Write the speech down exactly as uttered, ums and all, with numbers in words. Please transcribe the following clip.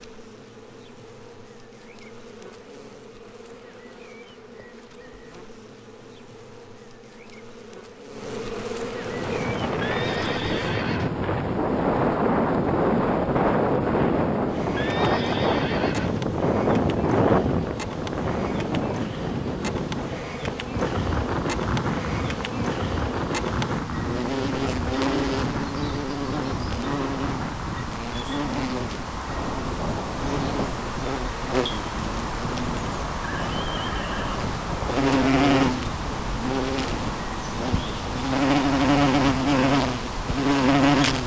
(no speech)